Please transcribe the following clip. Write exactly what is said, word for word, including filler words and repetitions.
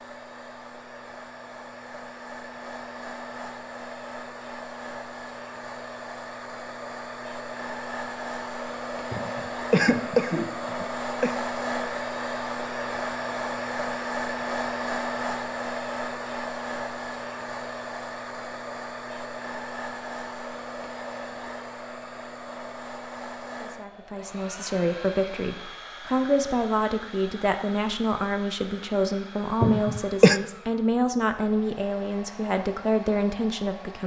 The sacrifice necessary for victory. Congress by law decreed that the national army should be chosen from all male citizens, and males not enemy aliens who had declared their intention of becoming